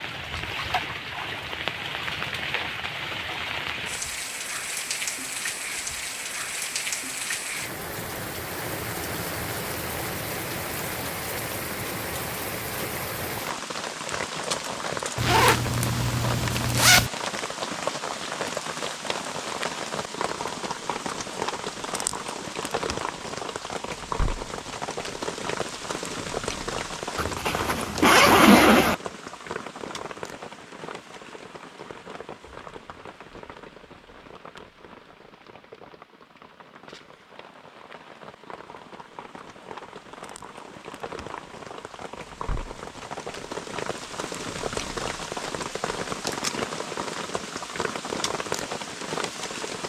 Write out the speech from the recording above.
(no speech)